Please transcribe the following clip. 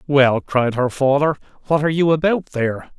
"Well," cried her father, "what are you about there?